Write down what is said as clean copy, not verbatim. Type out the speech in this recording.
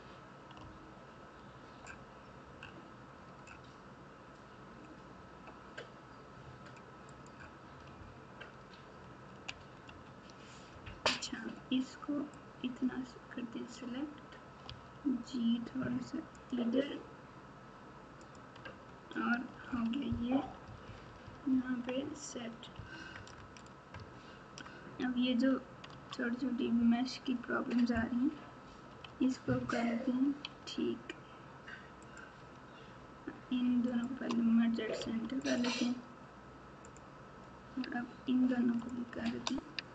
अच्छा, इसको इतना करते हैं सिलेक्ट, जी थोड़ा सा इधर, और हो गया ये यहाँ पे सेट। अब ये जो छोटी छोटी मैश की प्रॉब्लम्स आ रही हैं, इसको करते हैं ठीक। इन दोनों को पहले मर्ज एट सेंटर कर लेते हैं, और अब इन दोनों को भी कर देते हैं